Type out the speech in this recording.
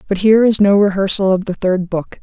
But here is no rehearsal of the third book.